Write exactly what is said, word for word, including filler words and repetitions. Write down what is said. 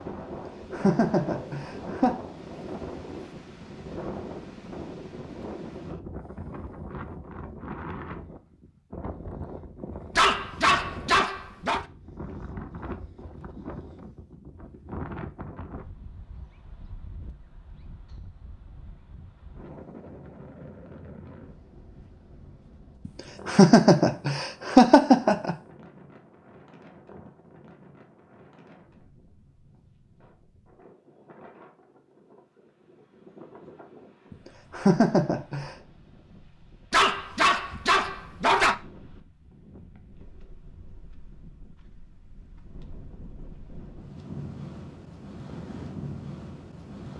(no speech)